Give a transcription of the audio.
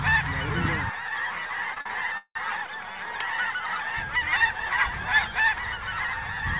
(no speech)